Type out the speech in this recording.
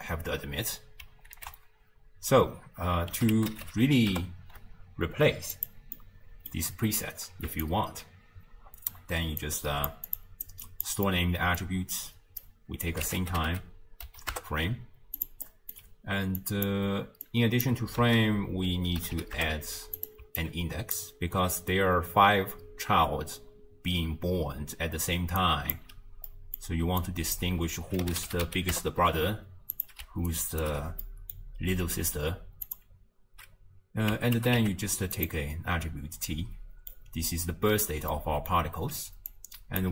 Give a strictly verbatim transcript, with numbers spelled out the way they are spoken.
have to admit. So uh, to really replace these presets, if you want, then you just uh, store name the attributes. We take a same time frame, and uh, in addition to frame, we need to add an index because there are five childs being born at the same time. So you want to distinguish who is the biggest brother, who is the little sister, uh, and then you just uh, take an attribute t. This is the birth date of our particles, and